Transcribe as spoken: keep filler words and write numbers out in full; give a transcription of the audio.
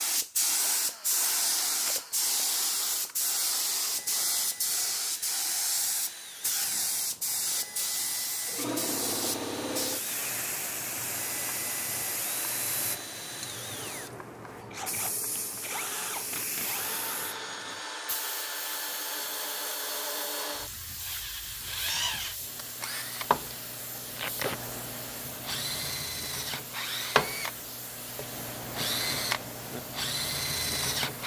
(no speech)